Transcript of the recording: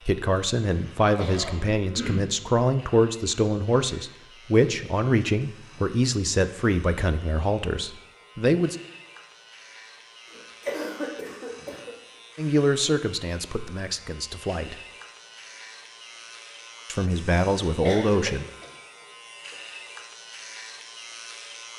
Kit Carson and 5 of his companions commenced crawling towards the stolen horses, which, on reaching, were easily set free by cutting their halters. They would... Singular circumstance put the Mexicans to flight from his battles with Old Ocean.